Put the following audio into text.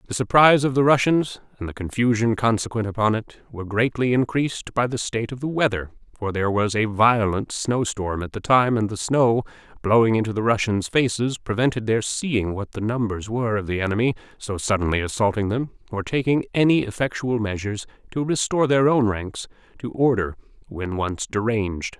The surprise of the Russians, and the confusion consequent upon it, were greatly increased by the state of the weather, for there was a violent snowstorm at the time, and the snow, blowing into the Russians' faces, prevented their seeing what the numbers were of the enemy so suddenly assaulting them, or taking any effectual measures to restore their own ranks to order when once deranged.